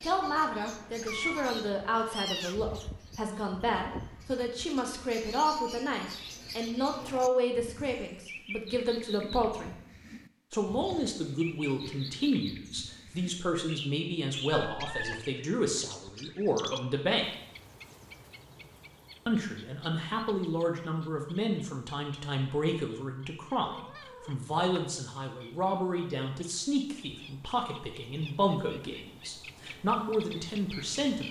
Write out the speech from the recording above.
Tell Magda that the sugar on the outside of the loaf has gone bad, so that she must scrape it off with a knife, and not throw away the scrapings, but give them to the poultry. So long as the goodwill continues, these persons may be as well off as if they drew a salary or owned a bank. In the country, an unhappily large number of men from time to time break over into crime, from violence and highway robbery down to sneak thieving, pocket picking, and bunco games. Not more than 10% of